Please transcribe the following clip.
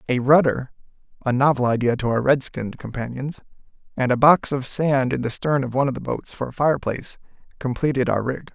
a rudder, a novel idea to our red-skinned companions, and a box of sand in the stern of one of the boats for a fireplace completed our rig.